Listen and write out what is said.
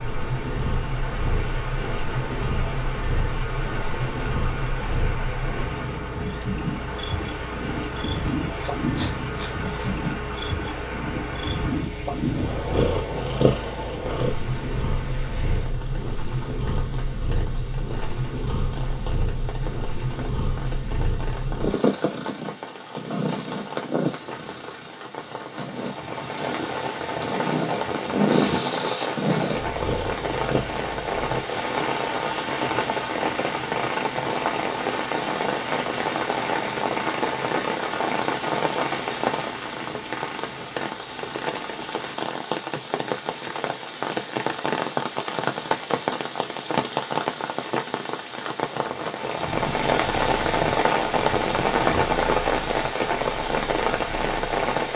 (no speech)